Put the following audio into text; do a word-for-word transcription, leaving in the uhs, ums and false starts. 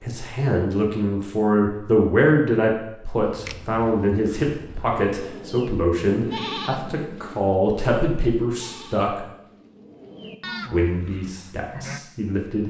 his hand looking for the where did I put found in his hip pocket soap motion. Have to call tepid paper stuck. Windy steps. He lifted